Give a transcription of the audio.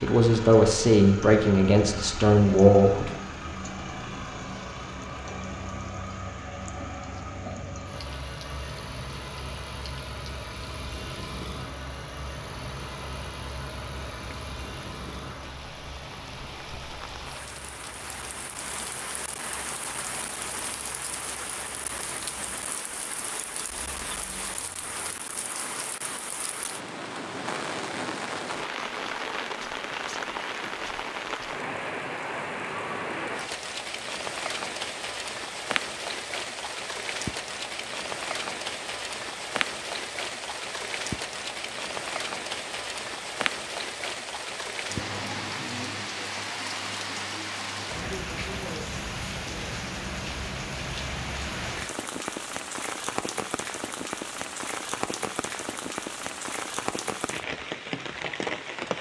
It was as though a sea breaking against a stone wall.